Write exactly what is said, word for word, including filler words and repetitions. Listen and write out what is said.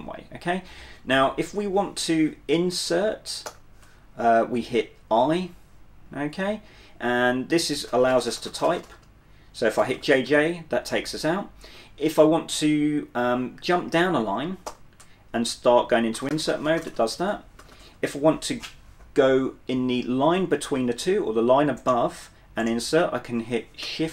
way. Okay. Now, if we want to insert, uh, we hit I. Okay, and this is allows us to type. So if I hit J J, that takes us out. If I want to um, jump down a line and start going into insert mode, it does that. If I want to go in the line between the two or the line above and insert, I can hit Shift